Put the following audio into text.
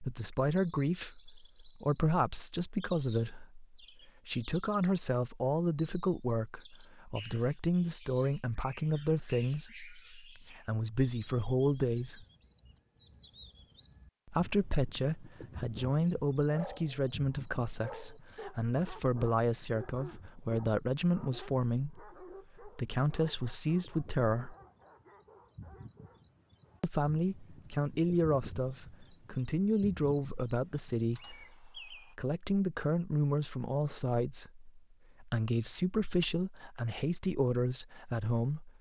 But despite her grief, or perhaps just because of it, she took on herself all the difficult work of directing the storing and packing of their things, and was busy for whole days. After Petya had joined Obolensky's regiment of Cossacks and left for Belaya-Sierkov, where that regiment was forming, the Countess was seized with terror. The family, Count Ilya Rostov, continually drove about the city, collecting the current rumours from all sides, and gave superficial and hasty orders at home